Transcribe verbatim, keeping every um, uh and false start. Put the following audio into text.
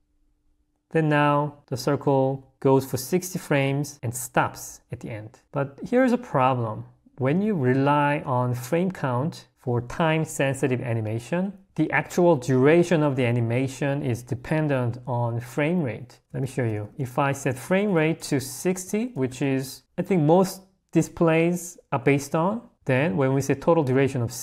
Then now the circle goes for sixty frames and stops at the end. But here's a problem. When you rely on frame count for time-sensitive animation, the actual duration of the animation is dependent on frame rate. Let me show you. If I set frame rate to sixty, which is I think most displays are based on, then when we say total duration of